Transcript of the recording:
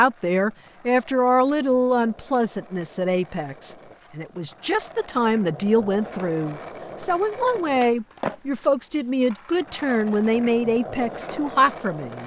out there after our little unpleasantness at Apex. And it was just the time the deal went through. So in one way, your folks did me a good turn when they made Apex too hot for me.